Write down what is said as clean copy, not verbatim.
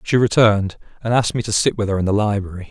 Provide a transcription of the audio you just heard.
She returned and asked me to sit with her in the library.